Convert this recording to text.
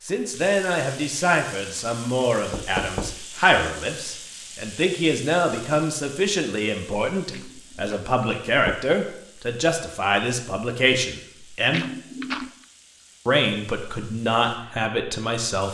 Since then I have deciphered some more of Adam's hieroglyphs, and think he has now become sufficiently important as a public character to justify this publication. M? Brain, but could not have it to myself